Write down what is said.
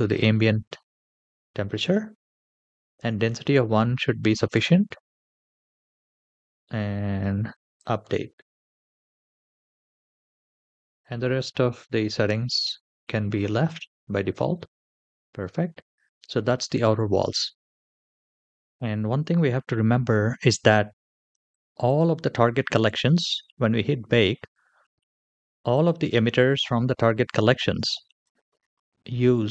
So the ambient temperature and density of 1 should be sufficient. And update. And the rest of the settings can be left by default. Perfect. So that's the outer walls. And one thing we have to remember is that all of the target collections, when we hit bake, all of the emitters from the target collections use